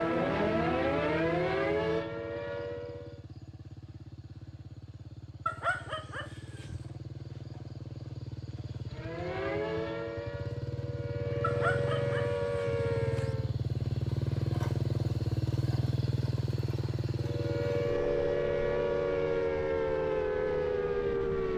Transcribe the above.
(no speech)